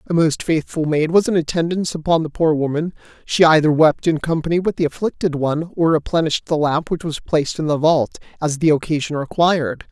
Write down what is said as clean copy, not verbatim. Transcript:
A most faithful maid was in attendance upon the poor woman. She either wept in company with the afflicted one, or replenished the lamp which was placed in the vault, as the occasion required.